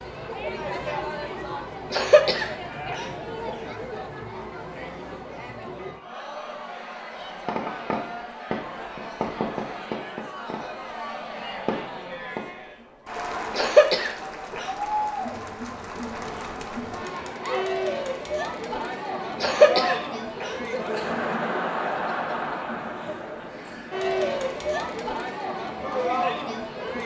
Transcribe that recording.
(no speech)